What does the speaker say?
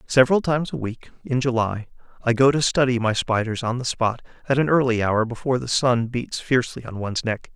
Several times a week, in July, I go to study my spiders on the spot at an early hour before the sun beats fiercely on one's neck.